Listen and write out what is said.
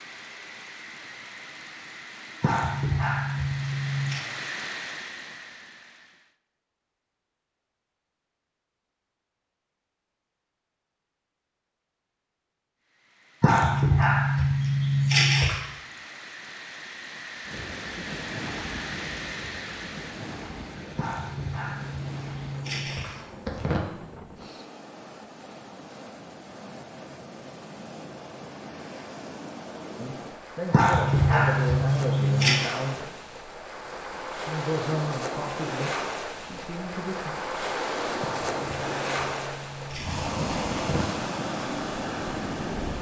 Thanks for everyone. I was here now. It was possibly. She seemed to be.